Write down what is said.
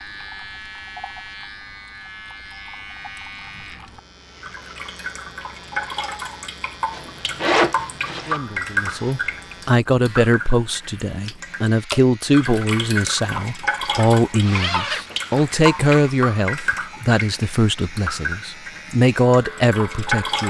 I got a better post today, and I've killed 2 boars and a sow, all enormous. I'll take care of your health. That is the first of blessings. May God ever protect you.